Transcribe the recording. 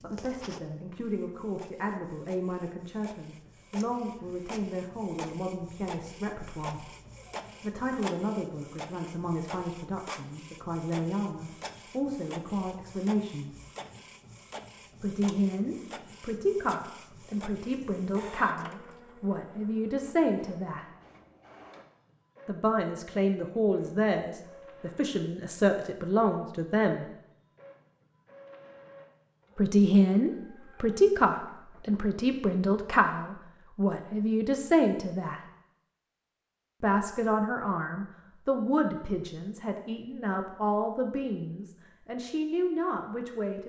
The best of them, including of course the admirable A minor concertos, long will retain their hold on the modern pianist's repertoire. The title of another book which ranks among his finest productions, the Kreisleriana, also requires explanation. Pretty hen, pretty cock, and pretty brindled cow. What have you to say to that? The buyers claim the hall is theirs. The fishermen assert that it belongs to them. Pretty hen, pretty cock, and pretty brindled cow. What have you to say to that? Basket on her arm, the wood pigeons had eaten up all the beans, and she knew not which way to